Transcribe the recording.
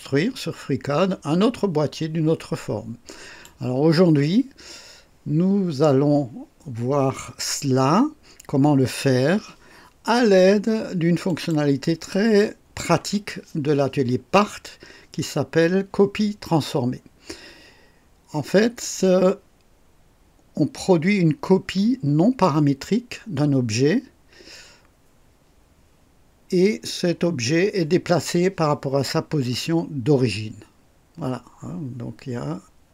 construire sur FreeCAD un autre boîtier d'une autre forme. Alors aujourd'hui, nous allons voir cela, comment le faire, à l'aide d'une fonctionnalité très pratique de l'atelier Part qui s'appelle copie transformée. En fait, on produit une copie non paramétrique d'un objet et cet objet est déplacé par rapport à sa position d'origine. Voilà, donc il y a